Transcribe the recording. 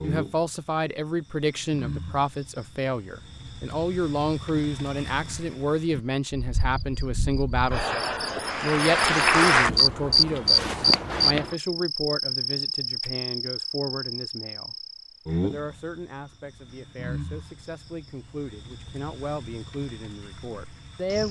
You have falsified every prediction of the prophets of failure. In all your long cruise, not an accident worthy of mention has happened to a single battleship, nor yet to the cruisers or torpedo boats. My official report of the visit to Japan goes forward in this mail. But there are certain aspects of the affair so successfully concluded which cannot well be included in the report.